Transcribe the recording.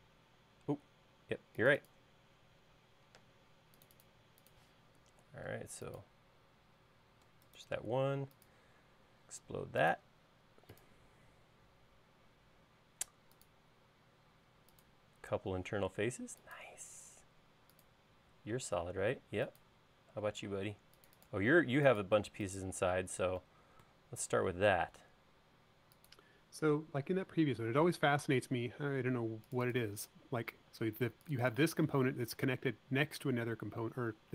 Oh, yep, you're right. All right, so just that one. Explode that. Couple internal faces. Nice. You're solid, right? Yep. How about you, buddy? Oh, you have a bunch of pieces inside, so let's start with that. So, like in that previous one, it always fascinates me. I don't know what it is. Like, so you have this component that's connected next to another component, or